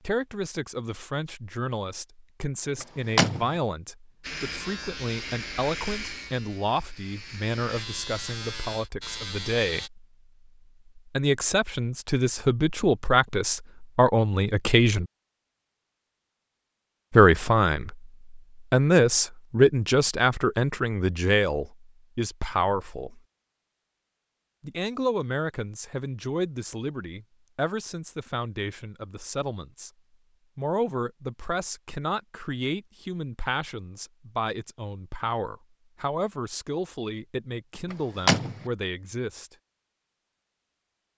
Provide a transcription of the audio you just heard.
Characteristics of the French journalist consist in a violent, but frequently an eloquent and lofty manner of discussing the politics of the day, and the exceptions to this habitual practice are only occasional. Very fine. And this, written just after entering the jail, is powerful. The Anglo-Americans have enjoyed this liberty ever since the foundation of the settlements. Moreover, the press cannot create human passions by its own power, however skillfully it may kindle them where they exist.